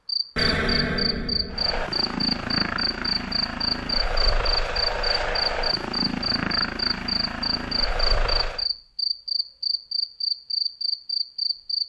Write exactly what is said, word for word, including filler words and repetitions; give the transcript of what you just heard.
(no speech)